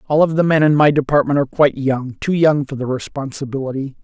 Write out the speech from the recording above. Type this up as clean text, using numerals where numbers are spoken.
All of the men in my department are quite young, too young for the responsibility.